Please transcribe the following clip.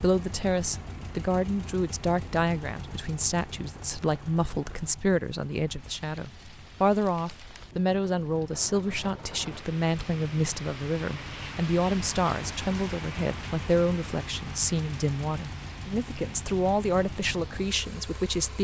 Below the terrace, the garden drew its dark diagrams between statues that stood like muffled conspirators on the edge of the shadow. Farther off, the meadows unrolled a silver-shot tissue to the mantling of mist above the river, and the autumn stars trembled overhead like their own reflections seen in dim water. Significance through all the artificial accretions with which his